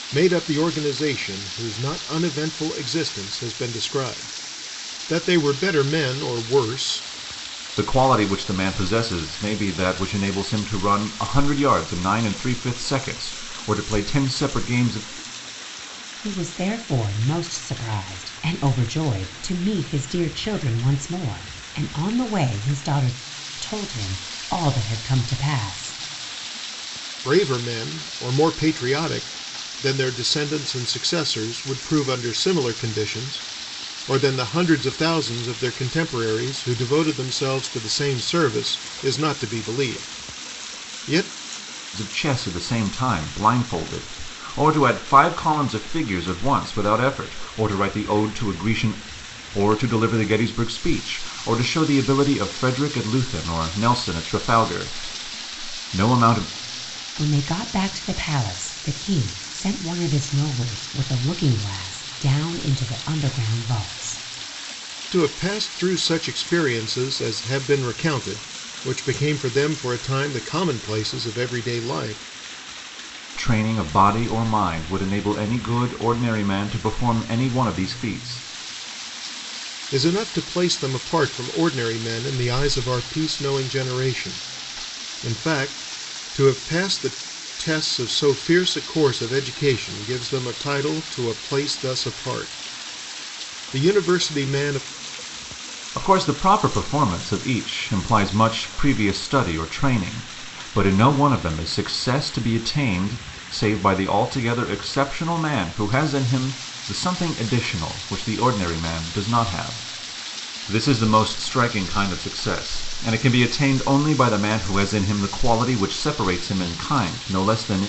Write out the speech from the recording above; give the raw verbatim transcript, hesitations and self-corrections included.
made up the organization whose not uneventful existence has been described. That they were better men or worse. The quality which the man possesses may be that which enables him to run a hundred yards in nine and three-fifths seconds, or to play ten separate games of... He was therefore most surprised and overjoyed to meet his dear children once more, and on the way his daughter told him all that had come to pass. Braver men, or more patriotic, than their descendants and successors would prove under similar conditions, or than the hundreds of thousands of their contemporaries who devoted themselves to the same service, is not to be believed. Yet, the chess at the same time, blindfolded, or to add five columns of figures at once without effort, or to write the Ode to a Grecian, or to deliver the Gettysburg speech, or to show the ability of Frederick at Leuthen or Nelson at Trafalgar. No amount of... When they got back to the palace, the king sent one of his nobles with a looking-glass down into the underground vaults. To have passed through such experiences as have been recounted, which became for them for a time the commonplaces of everyday life. Training of body or mind would enable any good, ordinary man to perform any one of these feats. Is enough to place them apart from ordinary men in the eyes of our peace-knowing generation. In fact, to have passed the tests of so fierce a course of education gives them a title to a place thus apart. The university man of... Of course, the proper performance of each implies much previous study or training, but in no one of them is success to be attained save by the altogether exceptional man who has in him the something additional which the ordinary man does not have. This is the most striking kind of success, and it can be attained only by the man who has in him the quality which separates him in kind no less than